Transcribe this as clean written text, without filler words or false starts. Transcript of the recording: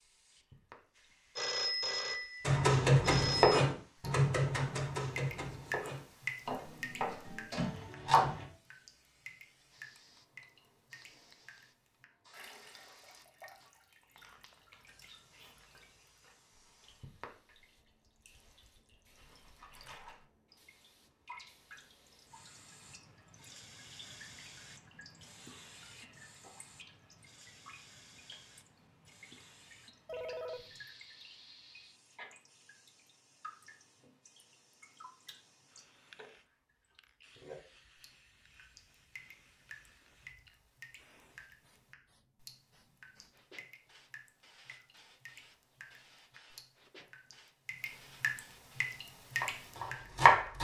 (no speech)